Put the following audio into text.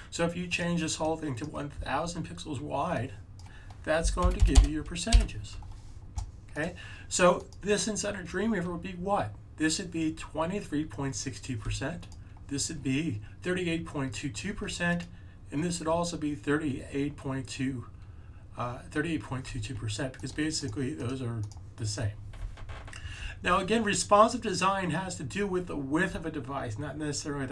So if you change this whole thing to 1,000 pixels wide, that's going to give you your percentages. Okay, so this inside of Dreamweaver would be what? This would be 23.62%. This would be 38.22%, and this would also be 38.22%, because basically those are the same. Now again, responsive design has to do with the width of a device, not necessarily